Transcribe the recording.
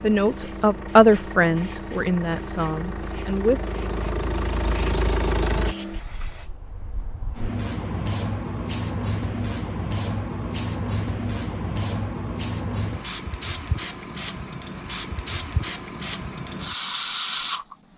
The notes of other friends were in that song, and with